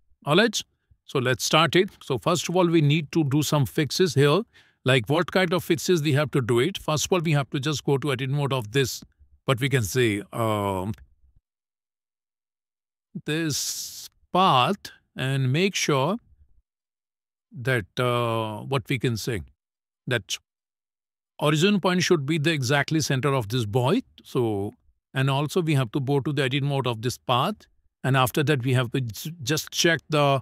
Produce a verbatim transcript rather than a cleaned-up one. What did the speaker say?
Alright, so let's start it. So first of all, we need to do some fixes here. Like what kind of fixes we have to do it? First of all, we have to just go to edit mode of this, what we can say, um, this path, and make sure that uh, what we can say, that origin point should be the exactly center of this boy. So, and also we have to go to the edit mode of this path. And after that, we have to just check the